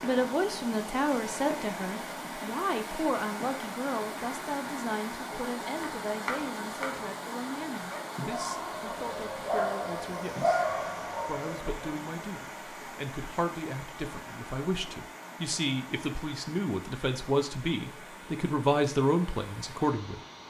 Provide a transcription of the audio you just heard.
But a voice from the tower said to her, "Why, poor unlucky girl, dost thou design to put an end to thy days in so dreadful a manner?" This I thought a fair answer, yes, for I was but doing my duty, and could hardly act differently if I wished to. You see, if the police knew what the defense was to be, they could revise their own plans accordingly.